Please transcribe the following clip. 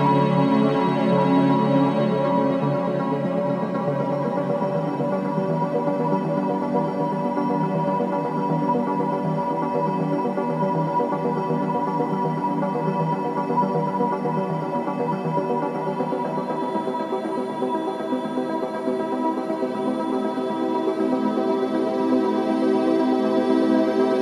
(no speech)